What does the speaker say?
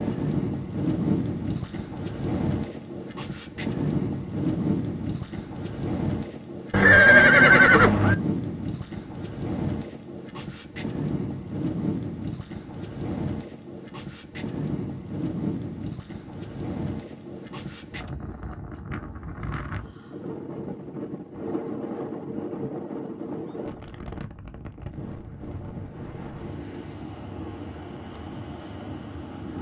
(no speech)